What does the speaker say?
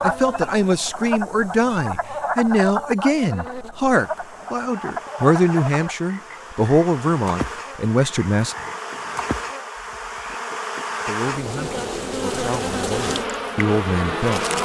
I felt that I must scream or die. And now again. Hark! Louder. Northern New Hampshire, the whole of Vermont, and western Mass. The roving hunters were following the old man felt.